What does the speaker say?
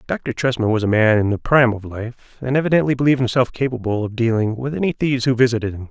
Dr. Tressmer was a man in the prime of life, and evidently believed himself capable of dealing with any thieves who visited him.